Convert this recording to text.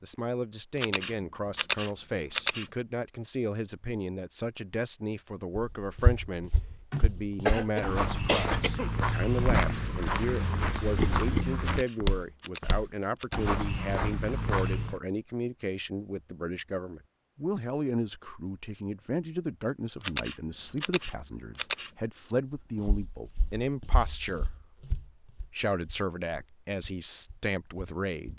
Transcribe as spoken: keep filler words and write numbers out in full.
The smile of disdain again crossed the colonel's face. He could not conceal his opinion that such a destiny for the work of a Frenchman could be no matter of surprise. Time elapsed, and here was the eighteenth of February, without an opportunity having been afforded for any communication with the British government. Will Halley and his crew, taking advantage of the darkness of night and the sleep of the passengers, had fled with the only boat. "An imposture!" shouted Servadac, as he stamped with rage.